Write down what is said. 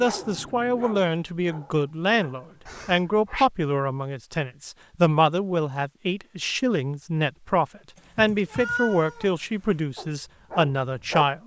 Thus the squire will learn to be a good landlord, and grow popular among his tenants; the mother will have 8 shillings net profit, and be fit for work till she produces another child.